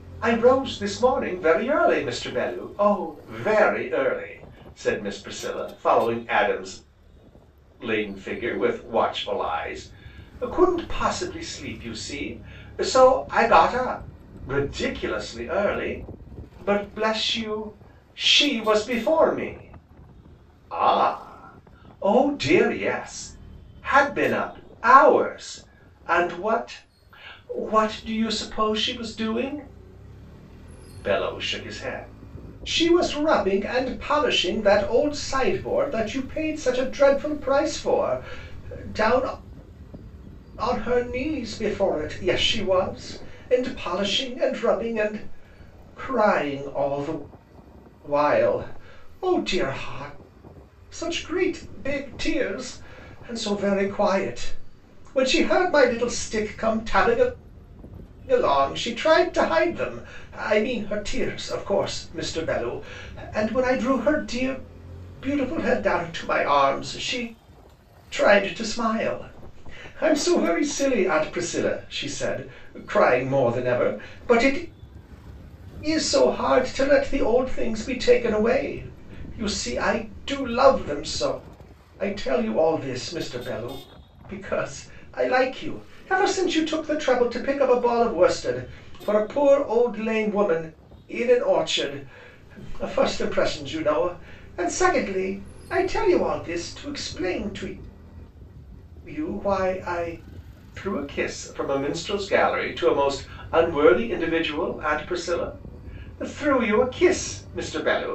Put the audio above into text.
"I rose this morning very early, Mr. Bellew, oh, very early!" said Miss Priscilla, following Adam's laden figure with watchful eyes. "Couldn't possibly sleep, you see, so I got up ridiculously early, but bless you, she was before me." "Ah!" "Oh dear yes! Had been up hours, and what do you suppose she was doing?" Bellew shook his head. "She was rubbing and polishing that old sideboard that you paid such a dreadful price for, down on her knees before it, yes she was, and polishing, and rubbing, and crying all the while, oh dear heart, such great big tears, and so very quiet. When she heard my little stick come tapping along, she tried to hide them, I mean her tears, of course, Mr. Bellew, and when I drew her dear, beautiful head down into my arms, she tried to smile. 'I'm so very silly, Aunt Priscilla,' she said, crying more than ever, 'but it is so hard to let the old things be taken away. You see, I do love them so. I tell you all this, Mr. Bellew, because I like you, ever since you took the trouble to pick up a ball of worsted for a poor old lame woman in an orchard. First impressions, you know. And secondly, I tell you all this to explain to you why I threw a kiss from a minstrel's gallery to a most unworthy individual, Aunt Priscilla. Threw you a kiss, Mr. Bellew,